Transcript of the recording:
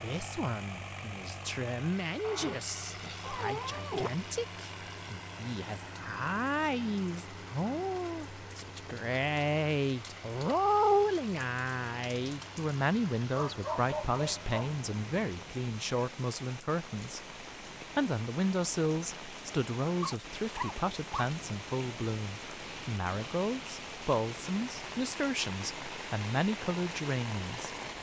This one is tremendous, quite gigantic. He has eyes. Oh, such great rolling eyes. There were many windows with bright polished panes and very clean short muslin curtains. And on the windowsills stood rows of thrifty potted plants in full bloom. Marigolds, balsams, nasturtiums, and many-coloured geraniums.